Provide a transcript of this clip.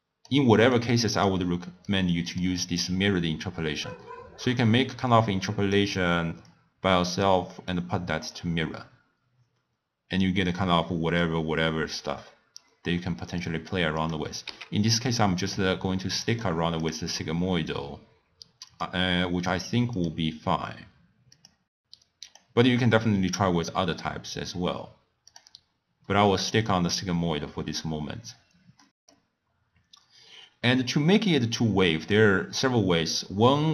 in whatever cases, I would recommend you to use this mirrored interpolation. So you can make kind of interpolation by yourself and put that to mirror. And you get a kind of whatever stuff that you can potentially play around with. In this case, I'm just going to stick around with the sigmoidal, which I think will be fine. But you can definitely try with other types as well. But I will stick on the sigmoid for this moment. And to make it two-wave, there are several ways. One